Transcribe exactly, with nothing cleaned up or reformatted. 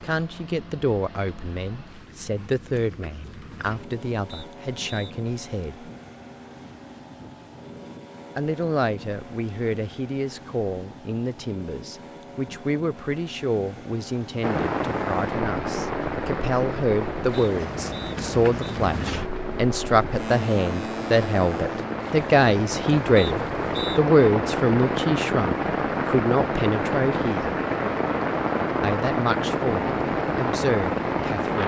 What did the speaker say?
"Can't you get the door open, then?" said the third man, after the other had shaken his head. A little later we heard a hideous call in the timbers, which we were pretty sure was intended to frighten us. Capel heard the words, saw the flash, and struck at the hand that held it. The gaze he dreaded, the words from which he shrank, could not penetrate here. "Pay that much for it," observed Catherine.